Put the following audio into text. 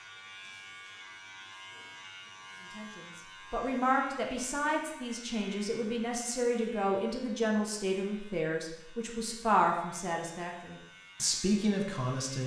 but remarked that besides these changes, it would be necessary to go into the general state of affairs, which was far from satisfactory. Speaking of Coniston